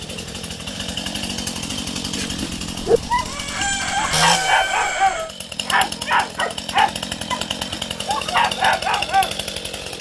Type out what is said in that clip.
(no speech)